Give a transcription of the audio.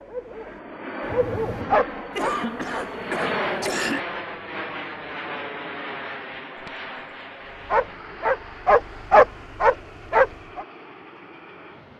(no speech)